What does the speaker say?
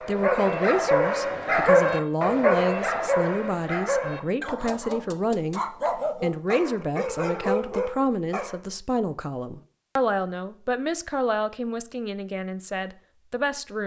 They were called racers because of their long legs, slender bodies, and great capacity for running, and razorbacks on account of the prominence of the spinal column. Carlyle, no, but Miss Carlyle came whisking in again and said, "The best room."